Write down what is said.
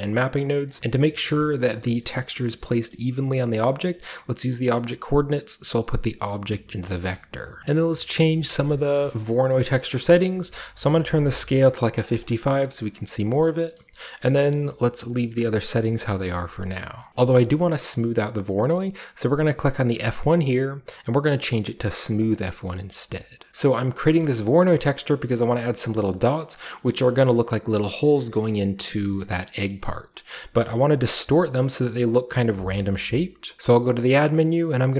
and mapping nodes. And to make sure that the texture is placed evenly on the object, let's use the object coordinates. So I'll put the object into the vector. And then let's change some of the Voronoi texture settings. So I'm going to turn the scale to like a 55 so we can see more of it. And then let's leave the other settings how they are for now. Although I do want to smooth out the Voronoi, so we're going to click on the F1 here, and we're going to change it to smooth F1 instead. So I'm creating this Voronoi texture because I want to add some little dots, which are going to look like little holes going into that egg part. But I want to distort them so that they look kind of random shaped. So I'll go to the add menu, and I'm going